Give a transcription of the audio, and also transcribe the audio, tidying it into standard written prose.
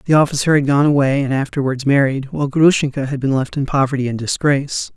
The officer had gone away and afterwards married, while Grushenka had been left in poverty and disgrace.